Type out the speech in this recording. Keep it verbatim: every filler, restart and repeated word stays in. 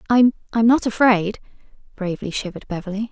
I'm I'm not afraid, bravely shivered Beverly.